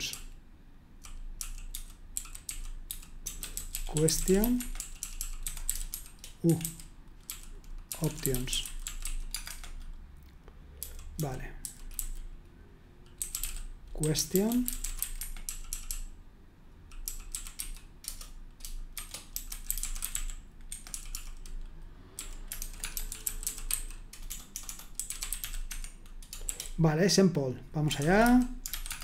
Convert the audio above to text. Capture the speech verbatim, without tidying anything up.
question uh, options. Vale. Question vale, sample, vamos allá.